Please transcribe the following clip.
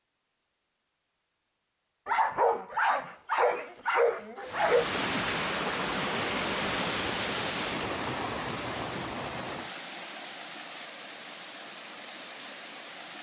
(no speech)